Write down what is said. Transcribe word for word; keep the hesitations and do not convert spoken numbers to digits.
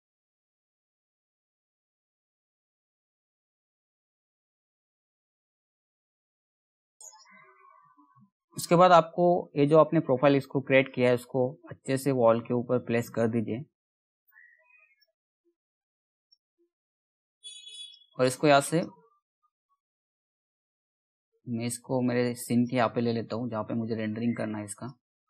उसके बाद आपको ये जो आपने प्रोफाइल इसको क्रिएट किया है उसको अच्छे से वॉल के ऊपर प्लेस कर दीजिए और इसको यहाँ से मैं इसको मेरे सीन के यहाँ पे ले लेता हूँ जहाँ पे मुझे रेंडरिंग करना है इसका।